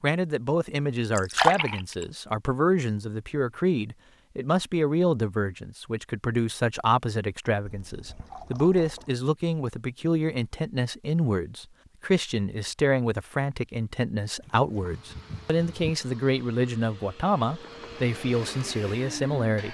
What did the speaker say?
Granted that both images are extravagances, are perversions of the pure creed, it must be a real divergence which could produce such opposite extravagances. The Buddhist is looking with a peculiar intentness inwards. The Christian is staring with a frantic intentness outwards. But in the case of the great religion of Gautama, they feel sincerely a similarity.